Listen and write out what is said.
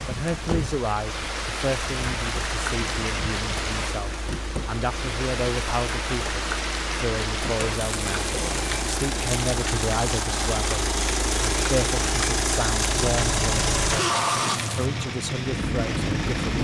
When Hercules arrived, the first thing he needed to see to the humans himself, and after he had overpowered the people, during the falling realm now, sleep came never to the eyes of the Squadron, and fearful considered sound warned him of his presence, for each of his 100 throws had a different